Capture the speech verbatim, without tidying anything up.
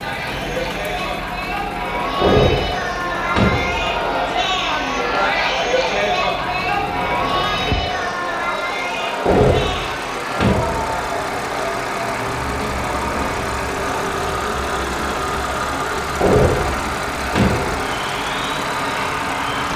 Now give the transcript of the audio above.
(no speech)